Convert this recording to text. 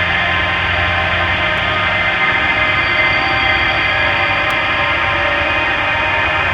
(no speech)